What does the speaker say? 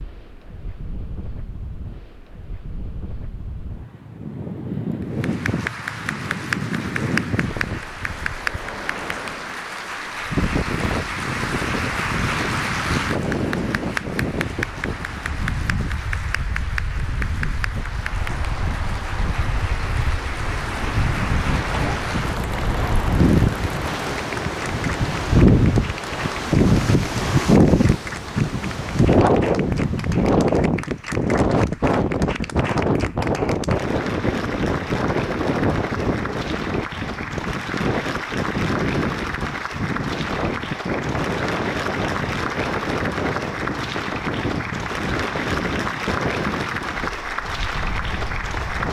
(no speech)